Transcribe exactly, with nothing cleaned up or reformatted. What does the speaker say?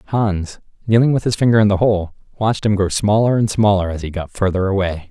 Hans, kneeling with his finger in the hole, watched him grow smaller and smaller as he got further away.